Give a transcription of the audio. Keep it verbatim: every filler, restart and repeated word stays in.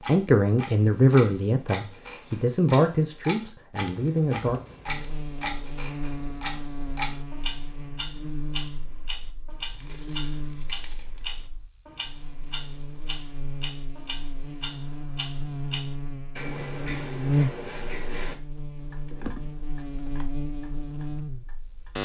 Anchoring in the river Lieta, he disembarked his troops and leaving a dark...